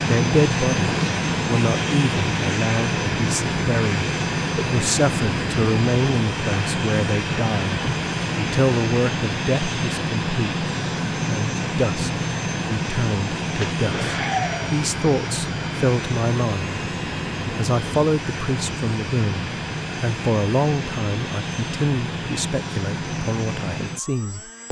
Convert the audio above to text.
Their dead bodies were not even allowed a decent burial, but were suffered to remain in the place where they died until the work of death was complete and dust returned to dust. These thoughts filled my mind as I followed the priest from the room, and for a long time I continued to speculate upon what I had seen.